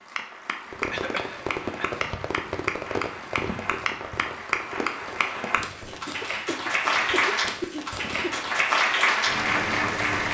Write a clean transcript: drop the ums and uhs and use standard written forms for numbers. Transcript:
(no speech)